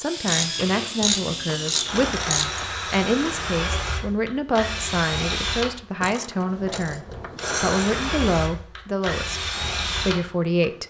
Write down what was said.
Sometimes an accidental occurs with the turn, and in this case, when written above the sign it refers to the highest tone of the turn, but when written below, the lowest. Fig. 48.